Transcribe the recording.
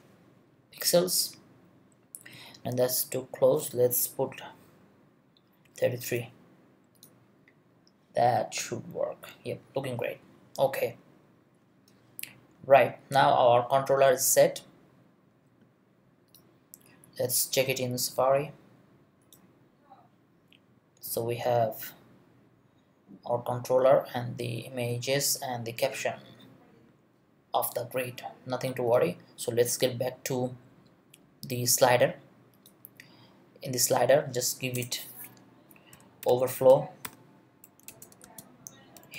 pixels, and that's too close. Let's put 33. That should work. Yep, looking great. Okay, right, now our controller is set. Let's check it in Safari. So we have our controller and the images and the caption of the grid, nothing to worry. So let's get back to the slider. In the slider, just give it overflow,